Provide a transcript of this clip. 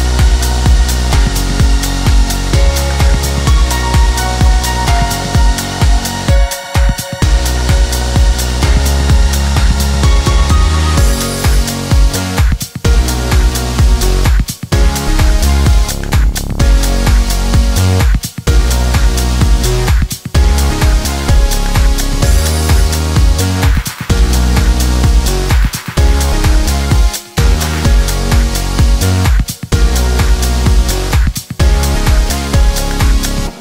(no speech)